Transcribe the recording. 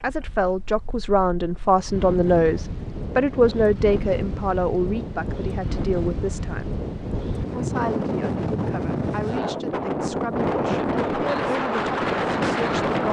As it fell, Jock was round and fastened on the nose, but it was no Dacre, Impala or reedbuck that he had to deal with this time. For silently under good cover, I reached a thick scrubby bush and peered over the top of it to search the